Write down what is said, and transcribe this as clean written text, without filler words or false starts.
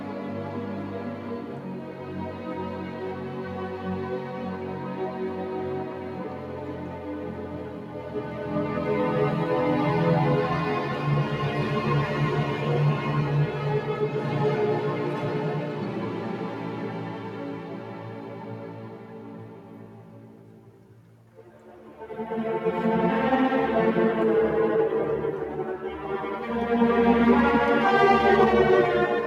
(no speech)